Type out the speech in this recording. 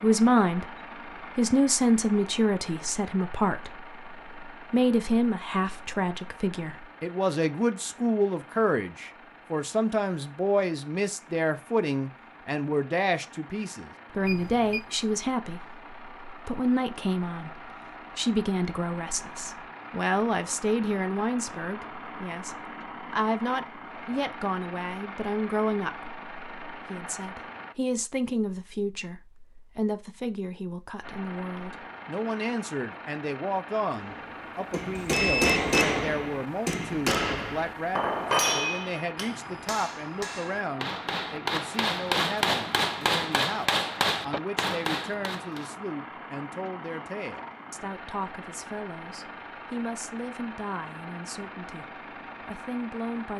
To his mind, his new sense of maturity set him apart, made of him a half-tragic figure. It was a good school of courage, for sometimes boys missed their footing and were dashed to pieces. During the day, she was happy, but when night came on, she began to grow restless. Well, I've stayed here in Winesburg, yes. I've not yet gone away, but I'm growing up, he had said. He is thinking of the future, and of the figure he will cut in the world. No one answered, and they walked on, up a green hill, where there were multitudes of black rabbits. But when they had reached the top and looked around, they could see no inhabitant in any house, on which they returned to the sloop and told their tale. Without talk of his fellows, he must live and die in uncertainty, a thing blown by